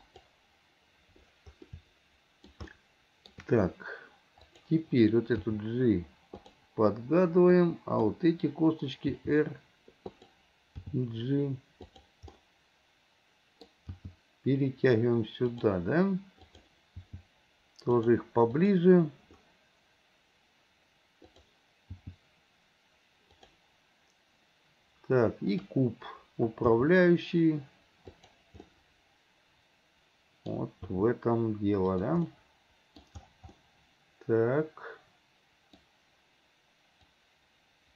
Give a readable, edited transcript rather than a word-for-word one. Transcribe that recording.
Так, теперь вот эту G подгадываем, а вот эти косточки R и G перетягиваем сюда, да? Тоже их поближе. Так, и куб управляющий. Вот в этом дело, да? Так.